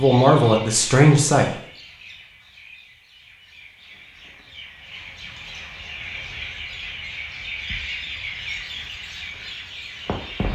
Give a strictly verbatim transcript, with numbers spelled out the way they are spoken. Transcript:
will marvel at this strange sight.